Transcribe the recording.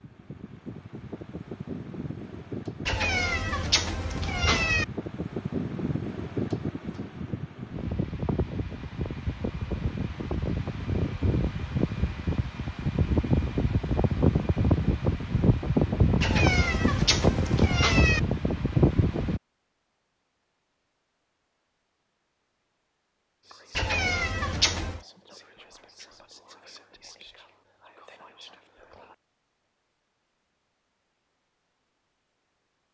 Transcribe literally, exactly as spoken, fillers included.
(no speech)